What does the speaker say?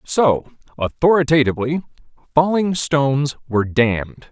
So, authoritatively, falling stones were damned.